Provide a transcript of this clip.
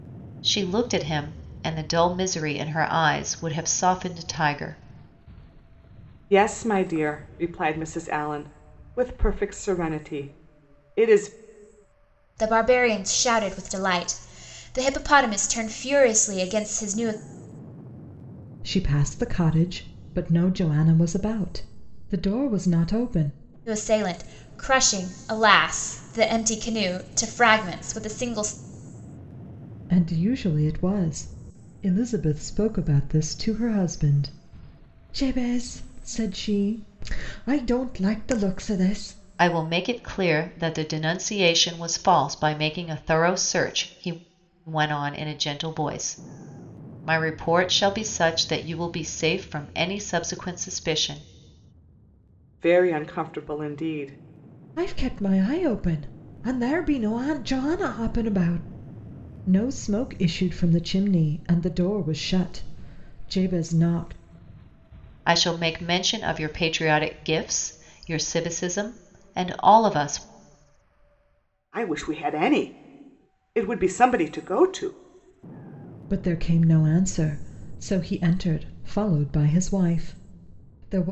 She looked at him, and the dull misery in her eyes would have softened a tiger. "Yes, my dear," replied Mrs. Allan, with perfect serenity. "It is—" The barbarians shouted with delight. The hippopotamus turned furiously against his new... She passed the cottage, but no Joanna was about. The door was not open. ...assailant, crushing, alas, the empty canoe to fragments with a single... And usually it was. Elizabeth spoke about this to her husband. "Jabez," said she, "I don't like the looks of this." I will make it clear that the denunciation was false by making a thorough search, he went on in a gentle voice. My report shall be such that you will be safe from any subsequent suspicion. Very uncomfortable indeed. "I've kept my eye open, and there be no Aunt Joanna hopping about." No smoke issued from the chimney, and the door was shut. Jabez knocked. I shall make mention of your patriotic gifts, your civicism, and all of us. I wish we had any. It would be somebody to go to. But there came no answer, so he entered, followed by his wife.